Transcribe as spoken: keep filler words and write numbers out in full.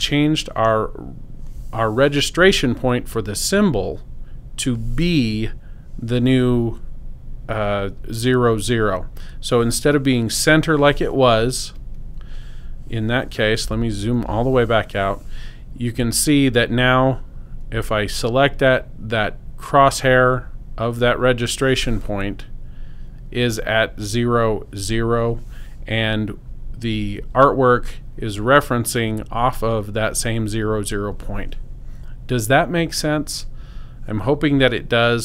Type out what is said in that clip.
changed our our registration point for the symbol to be the new uh, zero zero. So instead of being center like it was in that case, let me zoom all the way back out. You can see that now if I select that, that crosshair of that registration point is at zero zero, and the artwork is referencing off of that same zero zero point. Does that make sense? I'm hoping that it does.